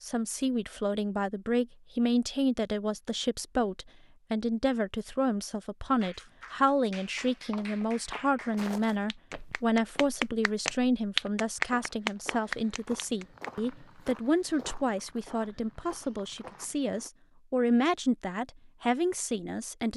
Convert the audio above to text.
some seaweed floating by the brig, he maintained that it was the ship's boat, and endeavored to throw himself upon it, howling and shrieking in the most heart-rending manner, when I forcibly restrained him from thus casting himself into the sea. That once or twice we thought it impossible she could see us, or imagined that, having seen us and